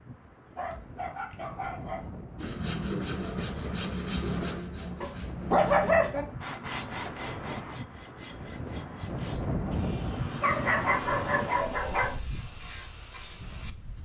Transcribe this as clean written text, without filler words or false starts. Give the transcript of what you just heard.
(no speech)